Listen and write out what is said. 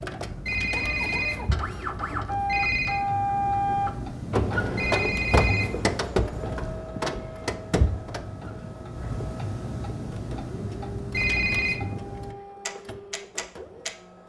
(no speech)